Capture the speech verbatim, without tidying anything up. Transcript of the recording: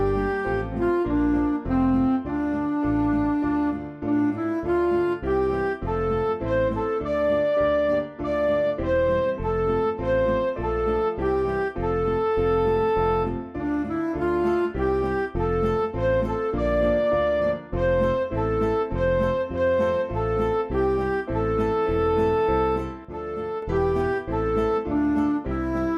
(no speech)